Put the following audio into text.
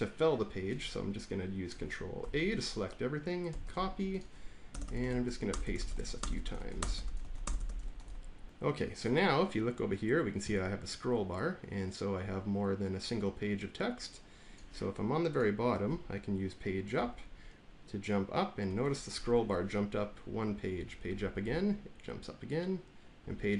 to fill the page, so I'm just going to use Control A to select everything, copy, and I'm just going to paste this a few times. Okay, so now if you look over here, we can see I have a scroll bar, and so I have more than a single page of text. So if I'm on the very bottom, I can use Page Up to jump up, and notice the scroll bar jumped up one page. Page up again, it jumps up again, and page